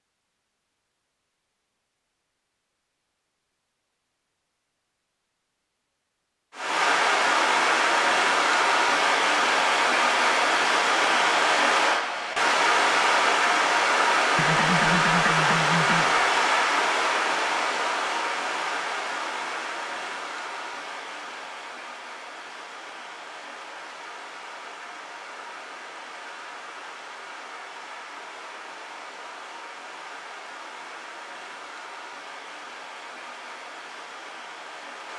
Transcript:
(no speech)